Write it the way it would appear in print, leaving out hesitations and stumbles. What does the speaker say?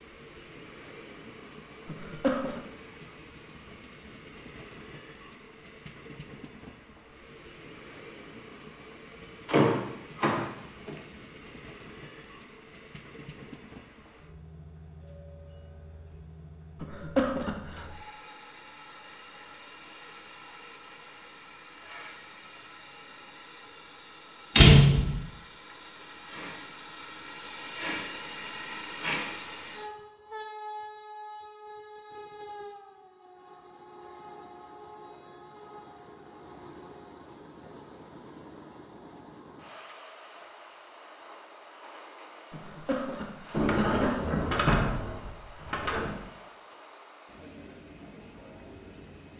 (no speech)